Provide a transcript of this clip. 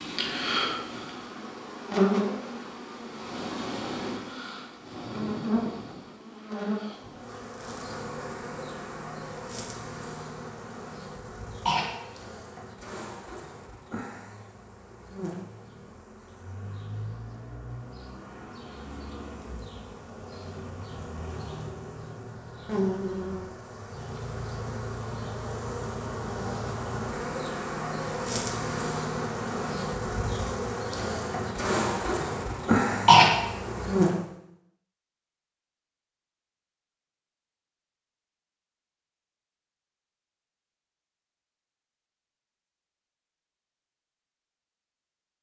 (no speech)